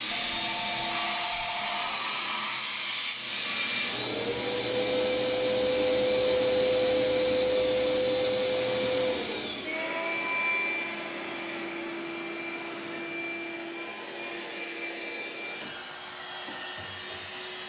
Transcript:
(no speech)